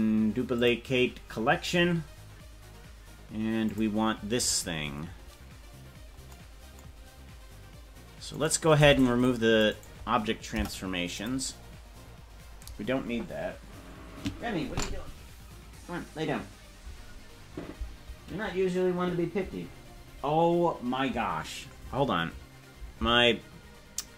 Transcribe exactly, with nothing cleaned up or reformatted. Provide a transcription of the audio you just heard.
Duplicate collection. And we want this thing. So let's go ahead and remove the object transformations. We don't need that. Remy, what are you doing? Come on, lay down. You're not usually one to be picky. Oh my gosh. Hold on. My